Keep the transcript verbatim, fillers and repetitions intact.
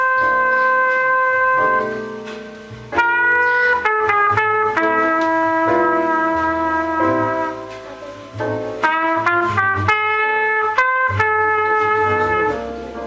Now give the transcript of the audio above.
(no speech)